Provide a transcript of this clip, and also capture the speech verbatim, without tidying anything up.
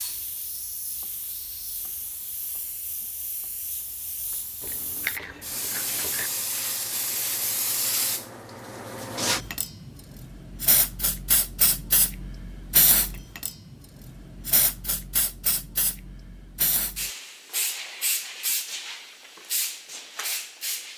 (no speech)